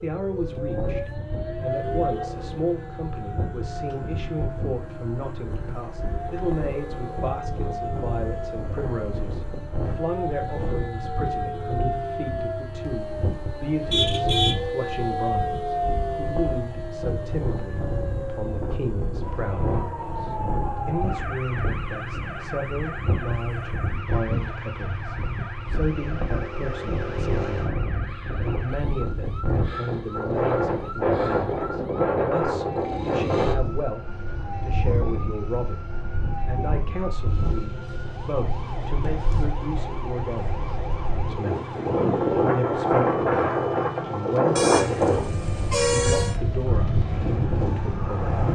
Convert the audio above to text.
The hour was reached, and at once a small company was seen issuing forth from Nottingham Castle. Little maids with baskets of violets and primroses flung their offerings prettily under the feet of the two beauteous, blushing brides, who leaned so timidly upon the king's proud arms. In this room were placed several large wild couples, so deep and personal and secret, and many of them contained the remains of their families. Thus you should have wealth to share with your Robin, and I counsel you both to make good use of your daughters. I never spoke to them, and when they locked the door up,